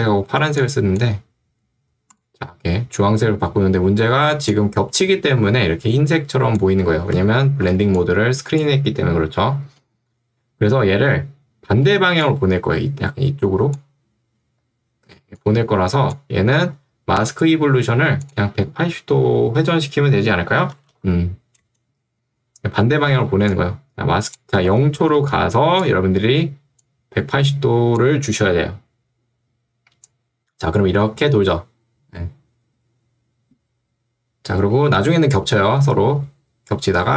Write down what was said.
파란색을 쓰는데, 자, 이렇게 주황색으로 바꾸는데 문제가 지금 겹치기 때문에 이렇게 흰색처럼 보이는 거예요. 왜냐면 블렌딩 모드를 스크린에 했기 때문에 그렇죠. 그래서 얘를 반대 방향으로 보낼 거예요. 약간 이쪽으로 보낼 거라서 얘는 마스크 이볼루션을 그냥 180도 회전시키면 되지 않을까요? 반대 방향으로 보내는 거예요. 자, 0초로 가서 여러분들이 180도를 주셔야 돼요. 자, 그럼 이렇게 돌죠. 자, 그리고 나중에는 겹쳐요. 서로 겹치다가